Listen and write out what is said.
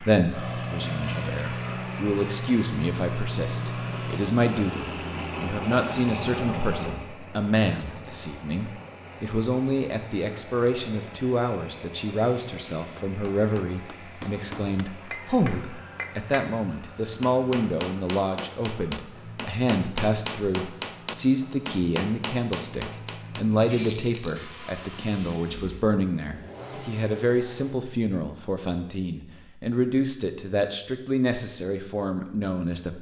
Then, resumed Javert, you will excuse me if I persist. It is my duty. You have not seen a certain person, a man, this evening. It was only at the expiration of 2 hours that she roused herself from her reverie and exclaimed, 'Hold!' At that moment, the small window in the lodge opened. A hand passed through, seized the key and the candlestick, and lighted the taper at the candle which was burning there. He had a very simple funeral for Fantine, and reduced it to that strictly necessary form known as the